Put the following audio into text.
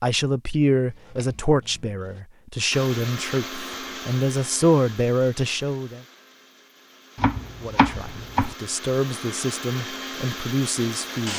I shall appear as a torch-bearer to show them truth, and as a sword-bearer to show them... What a triumph disturbs the system and produces fear.